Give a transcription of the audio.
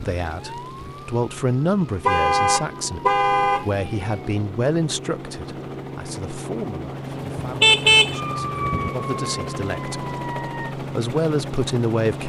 they add, dwelt for a number of years in Saxony, where he had been well instructed as to the former life and family traditions of the deceased elect, as well as put in the way of